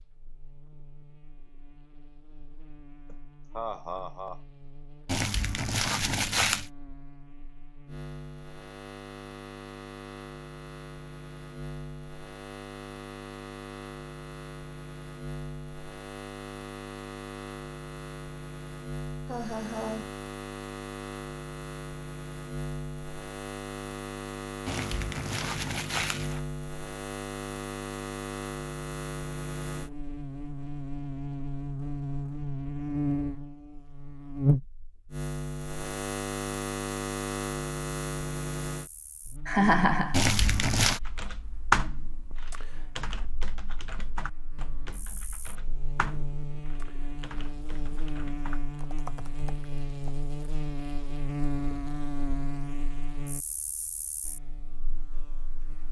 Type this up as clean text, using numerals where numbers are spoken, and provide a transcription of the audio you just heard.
Ha ha ha. Ha ha ha.